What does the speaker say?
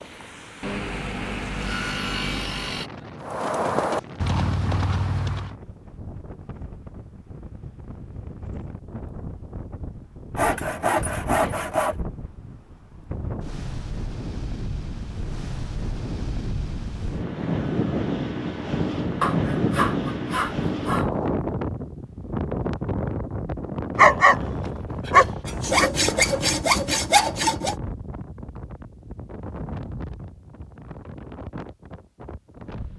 (no speech)